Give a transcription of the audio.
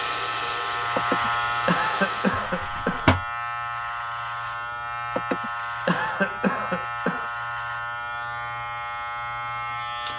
(no speech)